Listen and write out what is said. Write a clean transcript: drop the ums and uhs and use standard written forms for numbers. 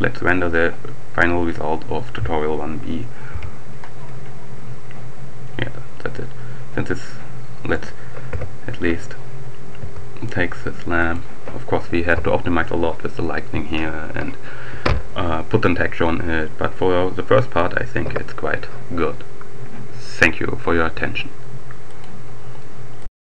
Let's render the final result of tutorial 1b. Yeah, that's it. Since it's, let's at least take this lamp. Of course we had to optimize a lot with the lighting here and put some texture on it, but for the first part I think it's quite good. Thank you for your attention.